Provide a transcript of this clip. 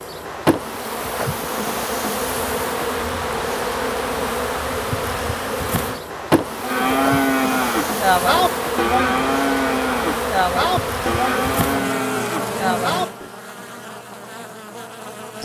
Help!